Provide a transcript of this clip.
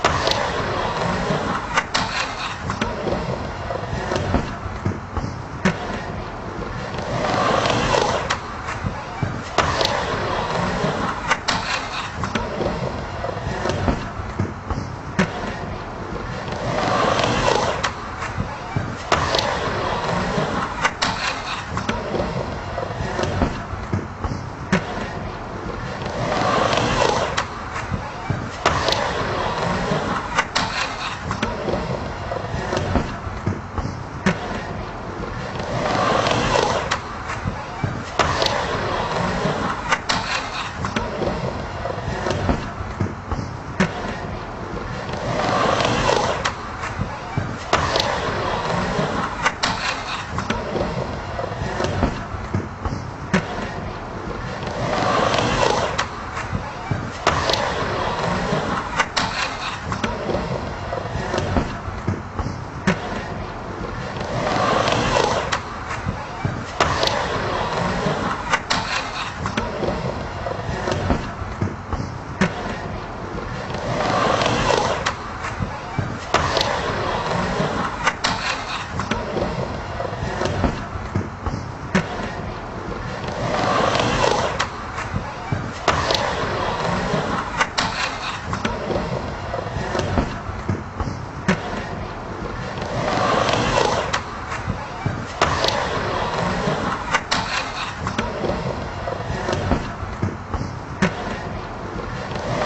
(no speech)